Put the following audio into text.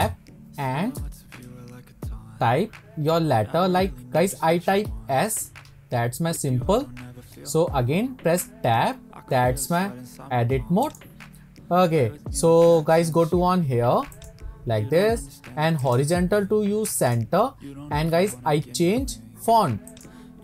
and type your letter. Like guys, I type S, that's my simple. So again press tab, that's my edit mode. Okay, so guys, go to on here like this and horizontal to use center, and guys I change font.